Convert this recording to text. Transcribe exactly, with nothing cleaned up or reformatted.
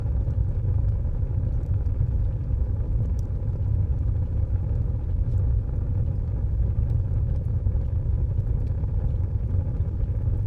(no speech)